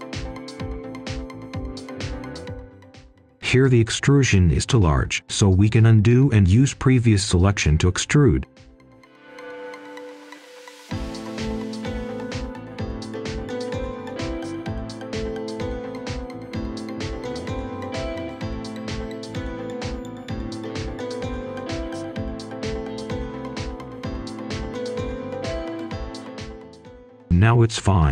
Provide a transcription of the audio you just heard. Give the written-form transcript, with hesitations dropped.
Here the extrusion is too large, so we can undo and use previous selection to extrude. Now it's fine.